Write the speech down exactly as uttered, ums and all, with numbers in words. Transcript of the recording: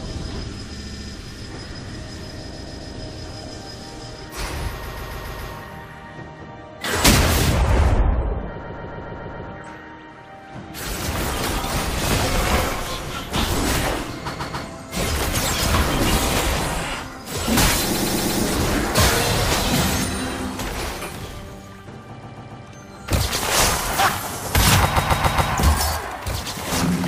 (no speech)